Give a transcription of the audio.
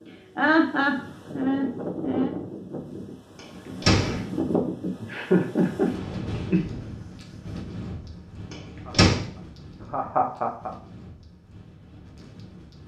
(no speech)